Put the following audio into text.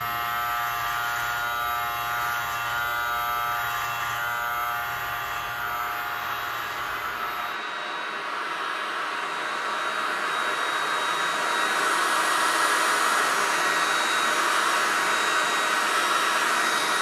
(no speech)